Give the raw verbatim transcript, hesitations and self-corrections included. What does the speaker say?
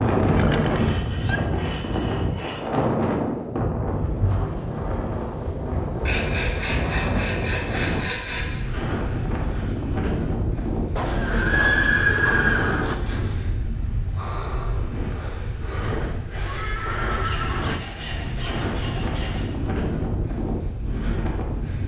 (no speech)